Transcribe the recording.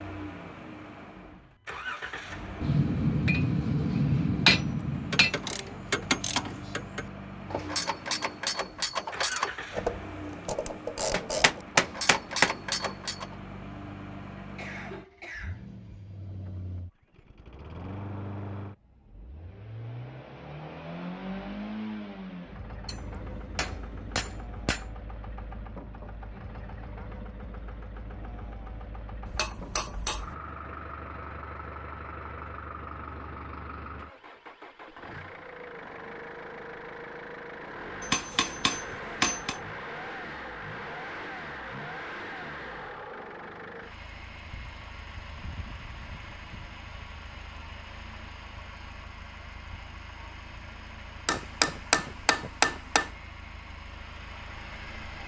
(no speech)